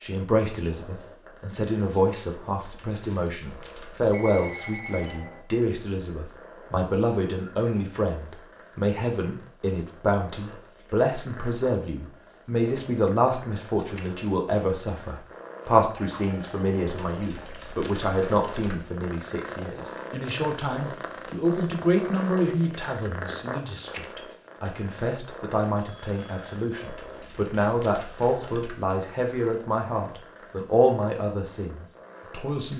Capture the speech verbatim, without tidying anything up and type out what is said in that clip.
She embraced Elizabeth, and said in a voice of half suppressed emotion, "Farewell, sweet lady, dearest Elizabeth, my beloved and only friend. May Heaven, in its bounty, bless and preserve you! May this be the last misfortune that you will ever suffer, passed through scenes familiar to my youth, but which I had not seen for nearly six years." In a short time he opened a great number of new taverns in the district. I confessed that I might obtain absolution, but now that falsehood lies heavier at my heart than all my other sins. Toilsome